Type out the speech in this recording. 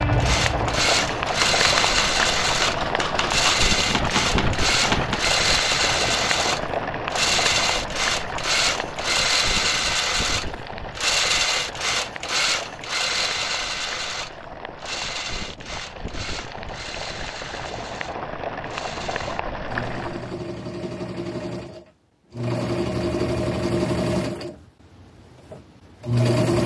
(no speech)